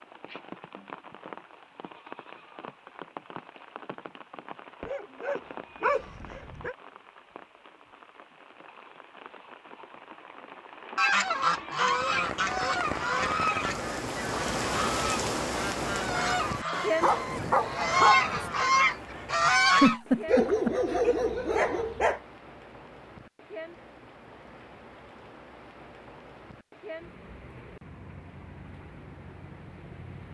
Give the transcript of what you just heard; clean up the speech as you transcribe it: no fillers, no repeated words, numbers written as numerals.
(no speech)